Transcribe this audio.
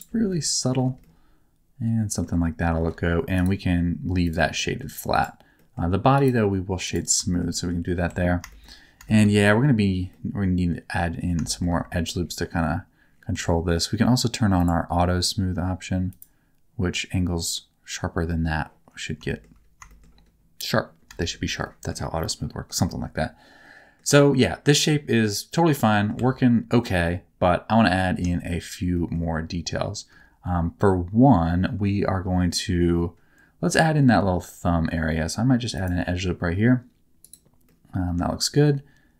really subtle, and something like that will go, and we can leave that shaded flat. The body though, we will shade smooth, so we can do that there. And yeah, we're gonna need to add in some more edge loops to kind of control this. We can also turn on our auto smooth option, which angles sharper than that should get sharp. They should be sharp. That's how auto smooth works, something like that. So yeah, this shape is totally fine, working okay, but I want to add in a few more details. For one, we are going to, let's add in that little thumb area. So I might just add an edge loop right here. That looks good.